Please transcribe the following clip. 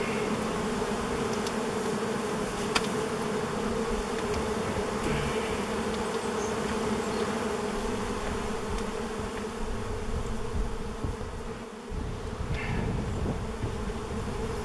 (no speech)